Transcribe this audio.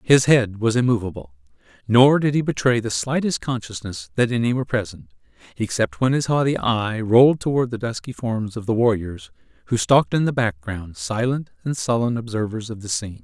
His head was immovable, nor did he betray the slightest consciousness that any were present, except when his haughty eye rolled toward the dusky forms of the warriors, who stalked in the background, silent and sullen observers of the scene.